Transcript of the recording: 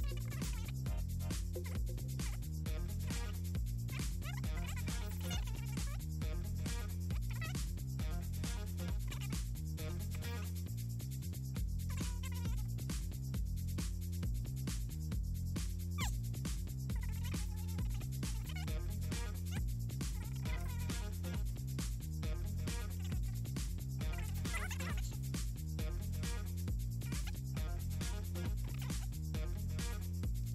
(no speech)